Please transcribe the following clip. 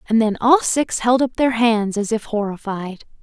and then all 6 held up their hands as if horrified.